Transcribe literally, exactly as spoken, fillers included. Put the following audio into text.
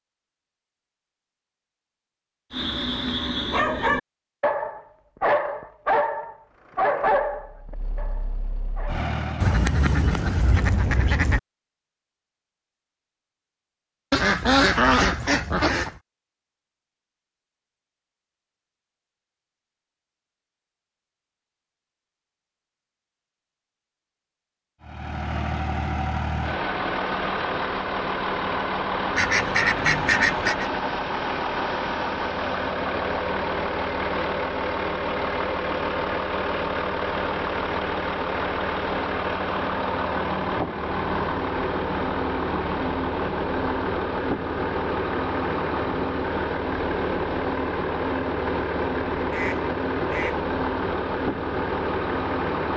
(no speech)